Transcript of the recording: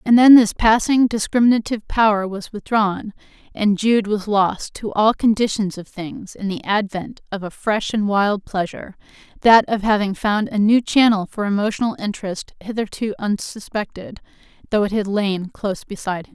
And then this passing discriminative power was withdrawn, and Jude was lost to all conditions of things in the advent of a fresh and wild pleasure, that of having found a new channel for emotional interest hitherto unsuspected, though it had lain close beside him.